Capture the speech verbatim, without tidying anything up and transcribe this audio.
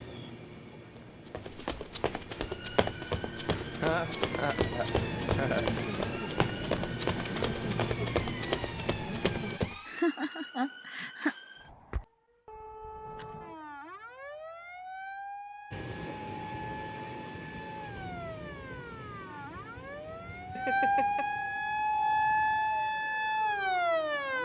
(no speech)